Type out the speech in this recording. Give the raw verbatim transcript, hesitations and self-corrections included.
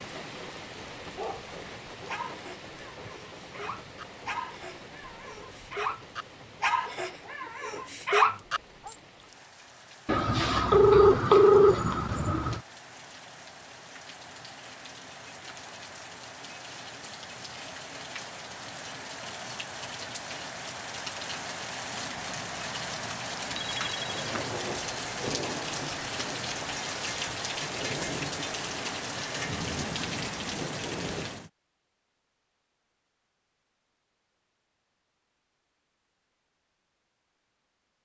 (no speech)